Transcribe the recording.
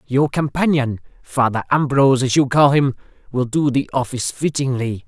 Your companion, Father Ambrose as you call him, will do the office fittingly.